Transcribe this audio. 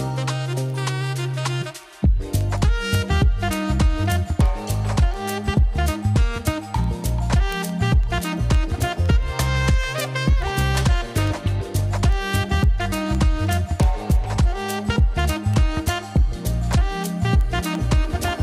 (no speech)